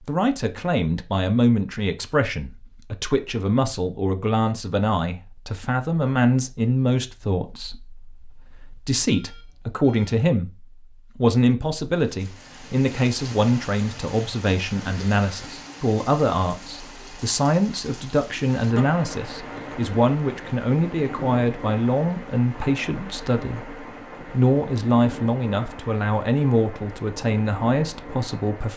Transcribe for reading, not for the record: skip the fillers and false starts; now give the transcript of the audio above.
The writer claimed by a momentary expression, a twitch of a muscle or a glance of an eye, to fathom a man's inmost thoughts. Deceit, according to him, was an impossibility in the case of one trained to observation and analysis. For all other arts, the science of deduction and analysis is one which can only be acquired by long and patient study, nor is life long enough to allow any mortal to attain the highest possible perfection.